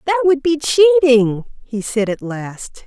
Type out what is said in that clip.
That would be cheating, he said at last.